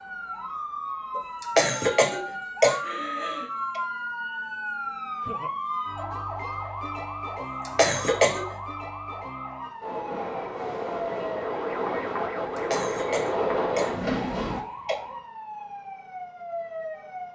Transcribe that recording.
(no speech)